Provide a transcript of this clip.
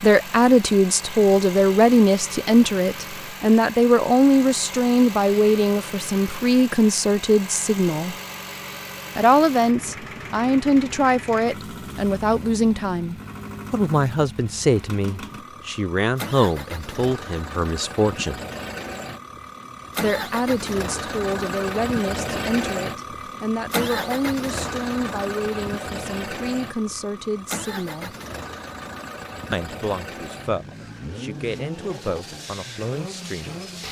Their attitudes told of their readiness to enter it, and that they were only restrained by waiting for some preconcerted signal. At all events, I intend to try for it, and without losing time. What will my husband say to me? She ran home and told him her misfortune. Their attitudes told of their readiness to enter it, and that they were only restrained by waiting for some preconcerted signal. Mind belonged to his foe. She get into a boat on a flowing stream,